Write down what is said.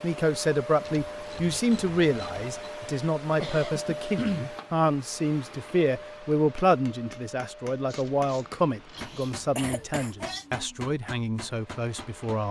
Miko said abruptly, "You seem to realize it is not my purpose to kill you." Hans seems to fear we will plunge into this asteroid like a wild comet gone suddenly tangent. Asteroid hanging so close before our